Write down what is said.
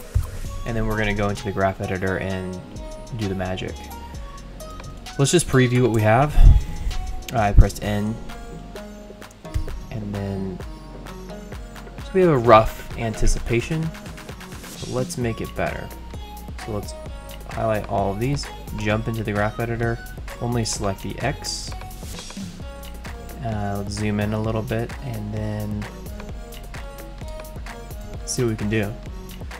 and then we're going to go into the graph editor and do the magic. Let's just preview what we have. I pressed N, and then so we have a rough anticipation, but let's make it better. So let's highlight all of these, jump into the graph editor, only select the X. Let's zoom in a little bit and then see what we can do.